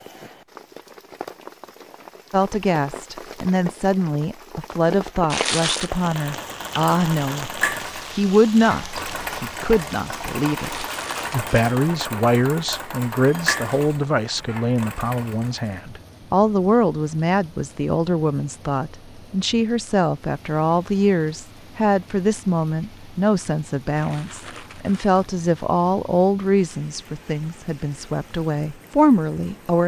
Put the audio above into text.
Felt aghast, and then suddenly a flood of thought rushed upon her. Ah, no, he would not, he could not believe it. With batteries, wires, and grids, the whole device could lay in the palm of one's hand. All the world was mad, was the older woman's thought, and she herself, after all the years, had for this moment no sense of balance, and felt as if all old reasons for things had been swept away. Formerly, our